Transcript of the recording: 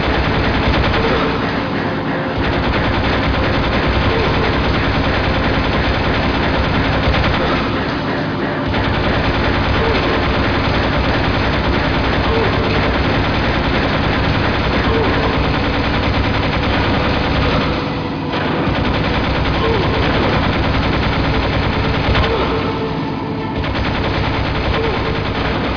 (no speech)